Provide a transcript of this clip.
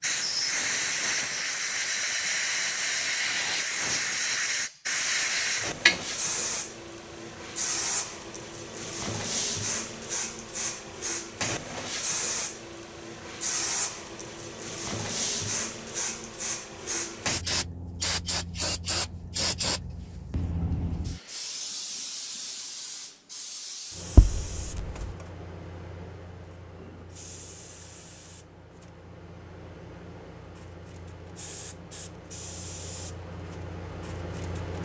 (no speech)